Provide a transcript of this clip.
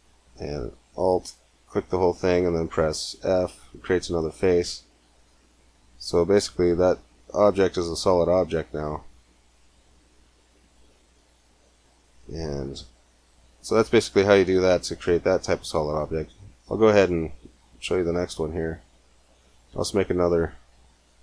and Alt, click the whole thing, and then press F. It creates another face. So basically that object is a solid object now. And so that's basically how you do that, to create that type of solid object. I'll go ahead and show you the next one here. Let's make another